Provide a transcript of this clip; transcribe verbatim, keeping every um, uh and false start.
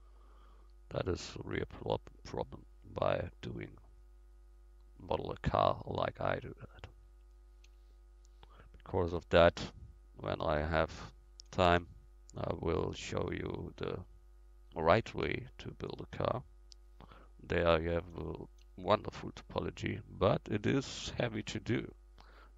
That is a real problem by doing model a car like I do that. Because of that, when I have time, I will show you the right way to build a car. There you have a wonderful topology, but it is heavy to do.